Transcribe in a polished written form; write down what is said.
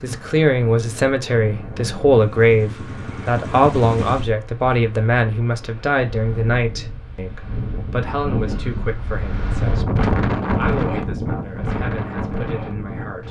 This clearing was a cemetery, this hole a grave, that oblong object the body of the man who must have died during the night. But Helen was too quick for him, and said, "I will meet this matter as heaven has put it in my heart."